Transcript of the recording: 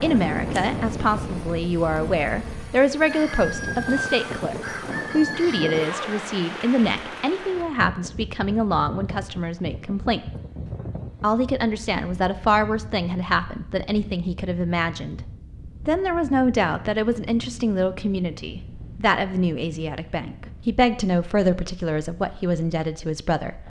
In America, as possibly you are aware, there is a regular post of the state clerk, whose duty it is to receive in the neck anything that happens to be coming along when customers make complaint. All he could understand was that a far worse thing had happened than anything he could have imagined. Then there was no doubt that it was an interesting little community, that of the New Asiatic Bank. He begged to know further particulars of what he was indebted to his brother,